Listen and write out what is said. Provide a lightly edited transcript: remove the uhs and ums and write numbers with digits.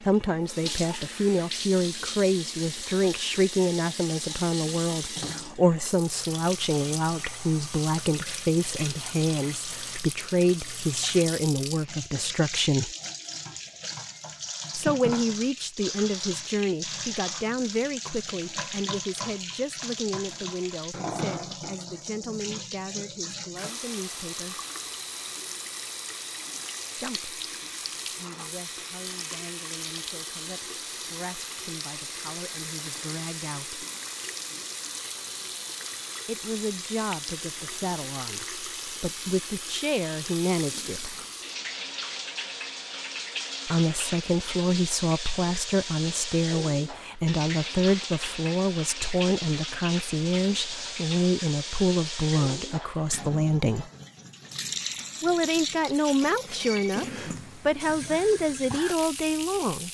Sometimes they pass a female fury crazed with drink shrieking anathemas upon the world, or some slouching lout whose blackened face and hands betrayed his share in the work of destruction. So when he reached the end of his journey, he got down very quickly and with his head just looking in at the window, said, as the gentleman gathered his gloves and newspaper, "Jump!" And the rest hung dangling until Colette grasped him by the collar and he was dragged out. It was a job to get the saddle on, but with the chair he managed it. On the second floor he saw plaster on the stairway, and on the third the floor was torn and the concierge lay in a pool of blood across the landing. "Well, it ain't got no mouth, sure enough. But how then does it eat all day long?"